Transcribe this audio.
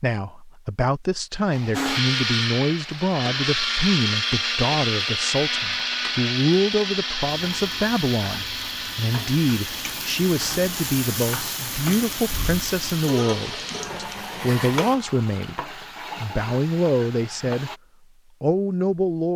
Now, about this time there came to be noised abroad the fame of the daughter of the Sultan, who ruled over the province of Babylon, and indeed she was said to be the most beautiful princess in the world. Where the laws were made, bowing low, they said, "O noble lord,